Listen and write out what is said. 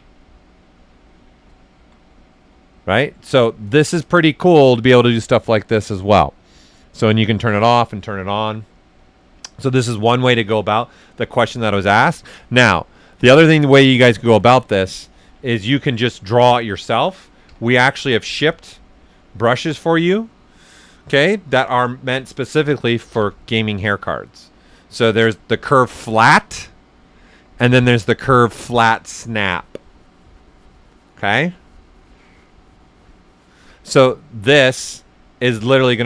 Right? So this is pretty cool to be able to do stuff like this as well. So, and you can turn it off and turn it on. So this is one way to go about the question that I was asked. Now, the other thing, the way you guys can go about this is you can just draw it yourself. We actually have shipped brushes for you, okay, that are meant specifically for gaming hair cards. So there's the curve flat, and then there's the curve flat snap. Okay? So this is literally going to